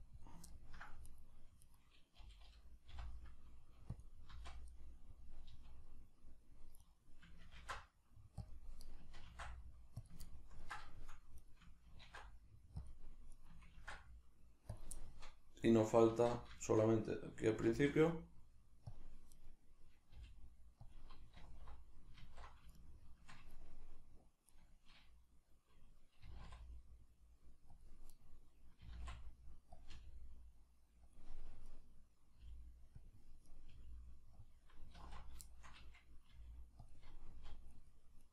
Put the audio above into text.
Y nos falta solamente aquí al principio